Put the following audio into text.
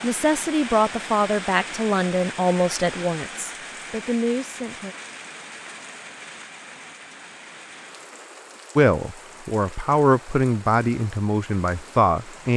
Necessity brought the father back to London almost at once, but the news sent him. Will, or a power of putting body into motion by thought,